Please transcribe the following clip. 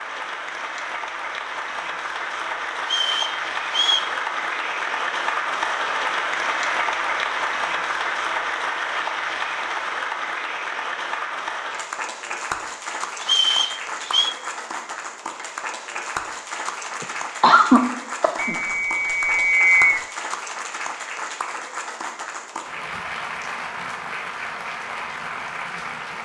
(no speech)